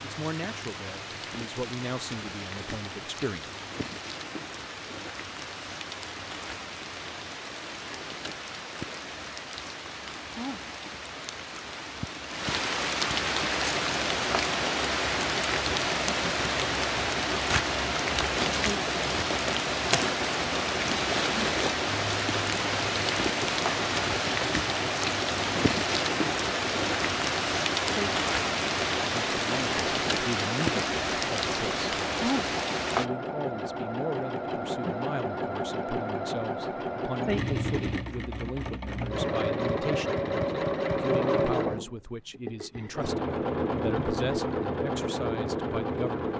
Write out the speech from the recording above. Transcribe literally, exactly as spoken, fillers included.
It's more natural there, and it's what we now seem to be on the point of experiencing. With which it is entrusted, that are possessed and exercised by the government,